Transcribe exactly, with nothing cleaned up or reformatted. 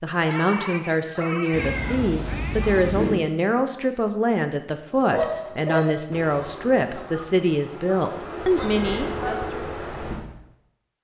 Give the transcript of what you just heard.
The high mountains are so near the sea that there is only a narrow strip of land at the foot, and on this narrow strip the city is built. And Minnie?